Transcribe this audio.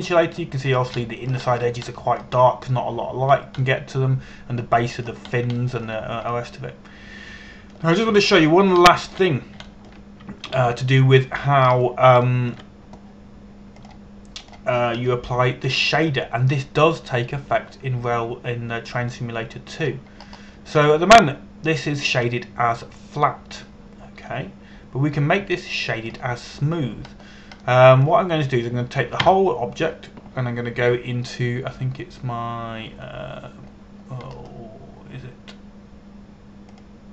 insulated. You can see obviously the inside edges are quite dark, not a lot of light can get to them, and the base of the fins and the rest of it. Now, I just want to show you one last thing to do with how you apply the shader, and this does take effect in Train Simulator 2. So at the moment this is shaded as flat, okay, but we can make this shaded as smooth. What I'm going to do is I'm going to take the whole object and I'm going to go into, I think it's my